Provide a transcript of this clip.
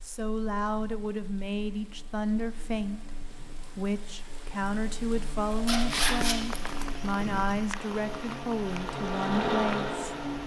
so loud it would have made each thunder faint, which, counter to it following its way, mine eyes directed wholly to one place.